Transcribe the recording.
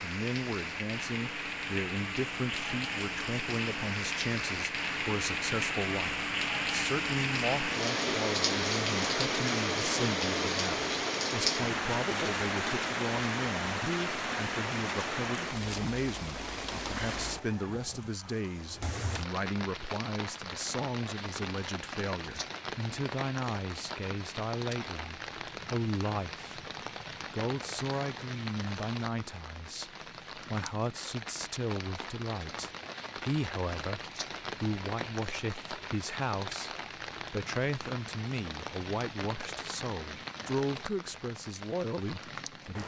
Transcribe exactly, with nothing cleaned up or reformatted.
Men were advancing, their indifferent feet were trampling upon his chances for a successful life. Certain moth-like qualities in him kept him in the vicinity of the robbers. It was quite probable they would hit the wrong man who, after he had recovered from his amazement, would perhaps spend the rest of his days writing replies to the songs of his alleged failure. Into thine eyes gazed I lately, O life. Gold saw I gleam in thy night eyes. My heart stood still with delight. He, however, who whitewasheth his house, betrayeth unto me a whitewashed soul. Strove to express his loyalty, but he